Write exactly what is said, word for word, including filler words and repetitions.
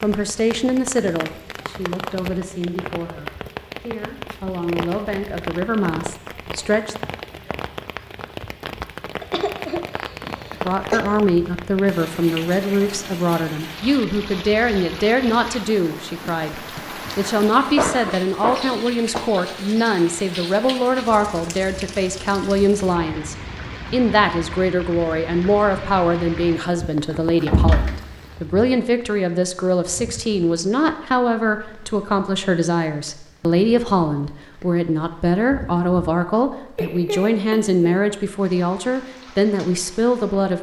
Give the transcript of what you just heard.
From her station in the Citadel, she looked over the scene before her. Here, along the low bank of the River Maas, stretched brought her army up the river from the red roofs of Rotterdam. You who could dare and yet dared not to do, she cried. It shall not be said that in all Count William's court, none save the rebel Lord of Arkell dared to face Count William's lions. In that is greater glory and more of power than being husband to the Lady of Holland. The brilliant victory of this girl of sixteen was not, however, to accomplish her desires. The Lady of Holland, were it not better, Otto of Arkell, that we join hands in marriage before the altar, than that we spill the blood of